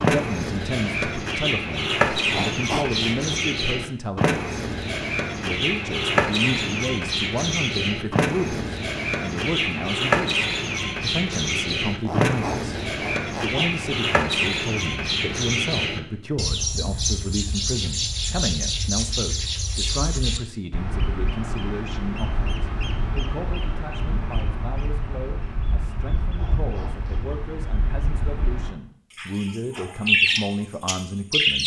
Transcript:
weapons and telephones under control of the Ministry of Post and Telegraph. Your wages will be immediately raised to 150 rubles, and your working hours reduced. The French embassy promptly denied this, but one of the city council told me that he himself had procured the officer's release from prison. Kamenev now spoke, describing the proceedings of the reconciliation conference. The corporate detachment by its valorous flow has strengthened the cause of the workers' and peasants' revolution. Wounded or coming to Smolny for arms and equipment,